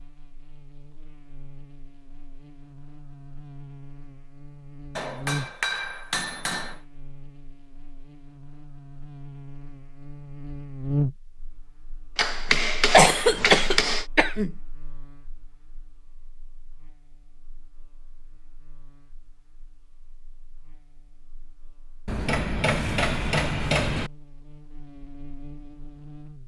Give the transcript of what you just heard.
(no speech)